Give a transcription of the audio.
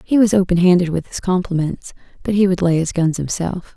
He was open-handed with his compliments, but he would lay his guns himself.